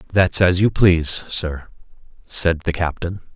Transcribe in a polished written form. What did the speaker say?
"That's as you please, sir," said the captain.